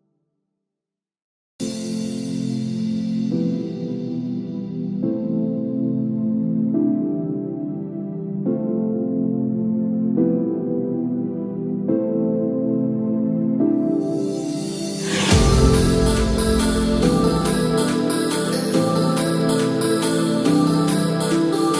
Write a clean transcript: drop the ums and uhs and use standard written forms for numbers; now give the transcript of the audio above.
(no speech)